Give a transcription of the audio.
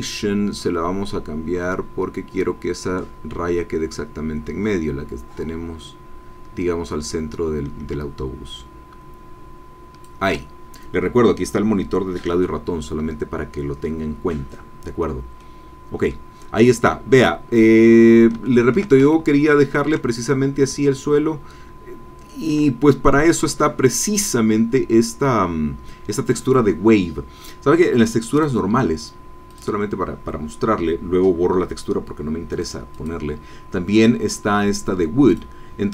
se la vamos a cambiar porque quiero que esa raya quede exactamente en medio, la que tenemos, digamos, al centro del autobús. Ahí. Les recuerdo, aquí está el monitor de teclado y ratón, solamente para que lo tenga en cuenta, ¿de acuerdo? Ok, ahí está. Vea, le repito, yo quería dejarle precisamente así el suelo, y pues para eso está precisamente esta textura de wave. ¿Sabe que en las texturas normales, solamente para mostrarle, luego borro la textura porque no me interesa ponerle, también está esta de wood?